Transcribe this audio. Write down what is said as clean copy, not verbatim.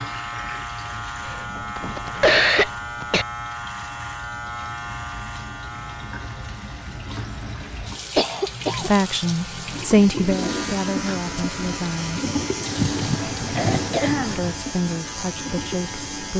Faction. Saint Hubert gathered her up into his arms. Bert's fingers touched the shape's